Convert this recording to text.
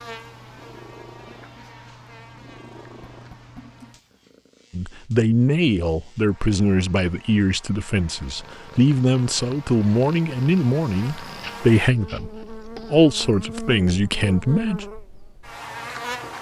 They nail their prisoners by the ears to the fences, leave them so till morning, and in the morning they hang them. All sorts of things you can't imagine.